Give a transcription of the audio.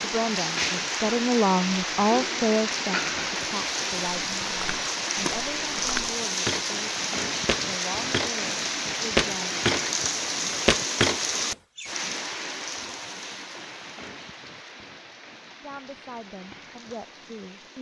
Brenda was scudding along with all sails set to catch the rising tide, and everyone on board was afraid their long sails would drown. Down beside them, a wet shoe.